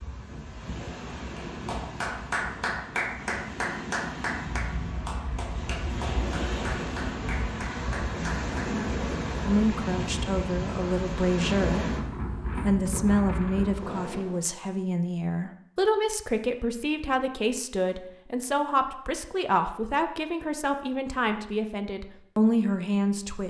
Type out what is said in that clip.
Moon crouched over a little brazier, and the smell of native coffee was heavy in the air. Little Miss Cricket perceived how the case stood, and so hopped briskly off without giving herself even time to be offended. Only her hands twitched.